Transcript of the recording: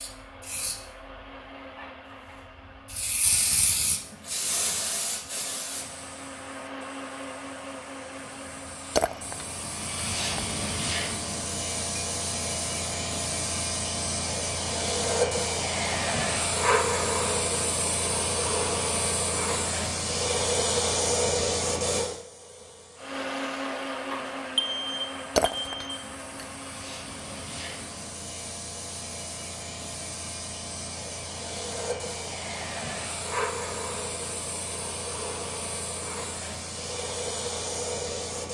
(no speech)